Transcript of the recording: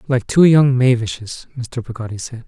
"Like two young Mavishes," Mr. Bugatti said.